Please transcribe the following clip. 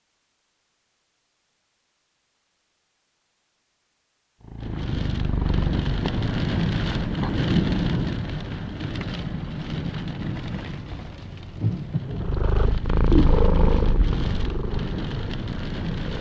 (no speech)